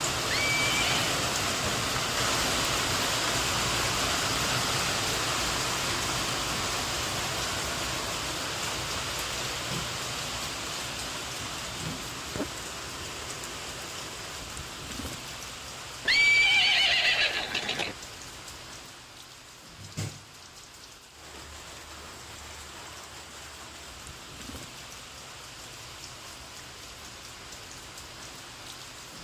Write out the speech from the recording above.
(no speech)